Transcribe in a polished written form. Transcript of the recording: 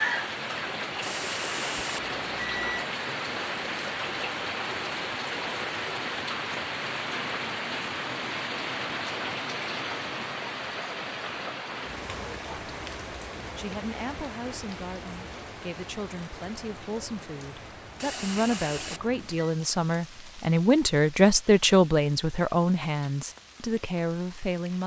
She had an ample house and garden, gave the children plenty of wholesome food, let them run about a great deal in the summer, and in winter dressed their chilblains with her own hands, to the care of a failing mother.